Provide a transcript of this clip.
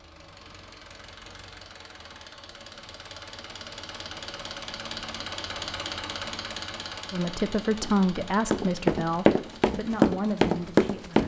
on the tip of her tongue to ask Mr. Bell, but not one of them did she utter.